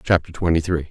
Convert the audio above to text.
Chapter 23.